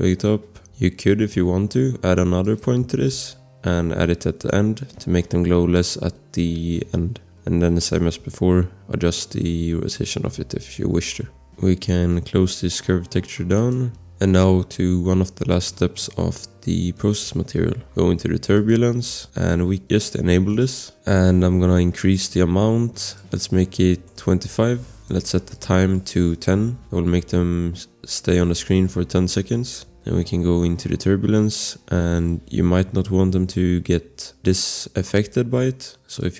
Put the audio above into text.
built up. You could, if you want to, add another point to this and add it at the end to make them glow less at the end. And then the same as before, adjust the rotation of it if you wish to. We can close this curve texture down. And now to one of the last steps of the process material. Go into the turbulence and we just enable this. And I'm gonna increase the amount. Let's make it 25. Let's set the time to 10. I will make them stay on the screen for 10 seconds. And we can go into the turbulence, and you might not want them to get this affected by it. So if